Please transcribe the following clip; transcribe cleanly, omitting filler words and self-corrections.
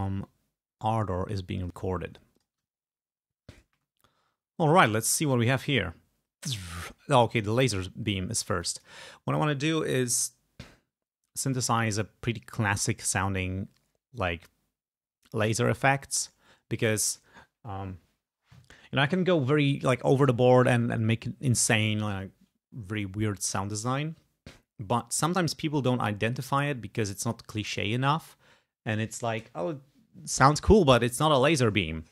Ardor is being recorded. All right, let's see what we have here. Okay, the laser beam is first. What I want to do is synthesize a pretty classic sounding like laser effects, because you know, I can go very like over the board and make it insane, like very weird sound design, but sometimes people don't identify it because it's not cliche enough, and it's like, oh, it sounds cool, but it's not a laser beam.